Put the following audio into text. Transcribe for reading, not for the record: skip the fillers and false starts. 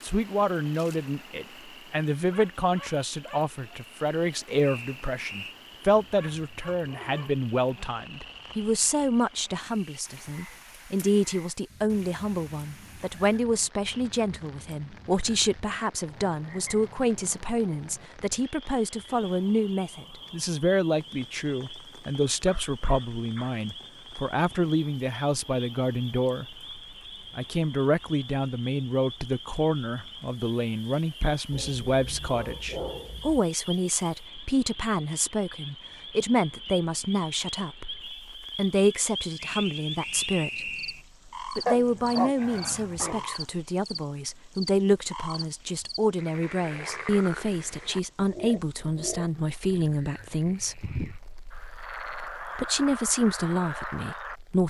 Sweetwater noted it, and the vivid contrast it offered to Frederick's air of depression, felt that his return had been well-timed. He was so much the humblest of them. Indeed, he was the only humble one, that Wendy was specially gentle with him. What he should perhaps have done was to acquaint his opponents that he proposed to follow a new method. This is very likely true, and those steps were probably mine, for after leaving the house by the garden door, I came directly down the main road to the corner of the lane, running past Mrs. Webb's cottage. Always when he said, "Peter Pan has spoken," it meant that they must now shut up, and they accepted it humbly in that spirit. But they were by no means so respectful to the other boys, whom they looked upon as just ordinary braves. In a face that she's unable to understand my feeling about things. But she never seems to laugh at me, nor